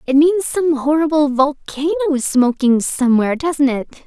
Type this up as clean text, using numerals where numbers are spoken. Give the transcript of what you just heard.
It means some horrible volcano is smoking somewhere, doesn't it?